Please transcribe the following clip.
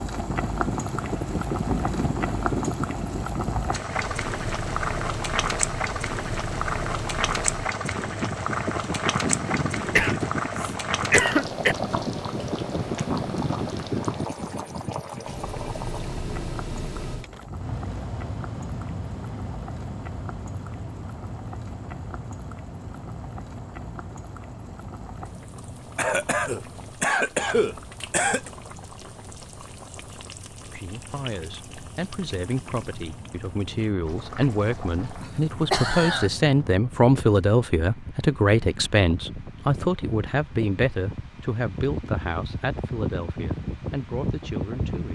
Fires and preserving property of materials and workmen, and it was proposed to send them from Philadelphia at a great expense. I thought it would have been better to have built the house at Philadelphia and brought the children to it.